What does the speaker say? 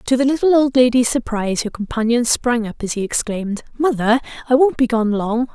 To the little old lady's surprise, her companion sprang up as he exclaimed, "Mother, I won't be gone long.